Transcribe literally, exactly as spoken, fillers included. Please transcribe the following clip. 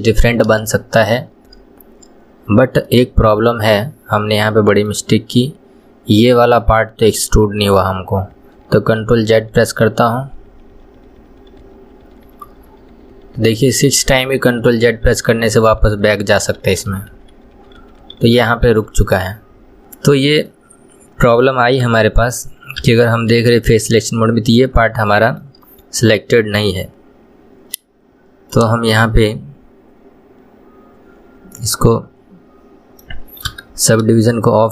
Different बन सकता है। बट एक प्रॉब्लम है, हमने यहाँ पे बड़ी मिस्टेक की, ये वाला पार्ट तो एक्सट्रूड नहीं हुआ हमको। तो कंट्रोल जेड प्रेस करता हूँ, देखिए सिक्स टाइम ही कंट्रोल जेड प्रेस करने से वापस बैक जा सकता है इसमें, तो यहाँ पे रुक चुका है। तो ये प्रॉब्लम आई हमारे पास कि अगर हम देख रहे फेस सिलेक्शन मोड में तो ये पार्ट हमारा सिलेक्टेड नहीं है। तो हम यहाँ पे इसको सब डिवीज़न को ऑफ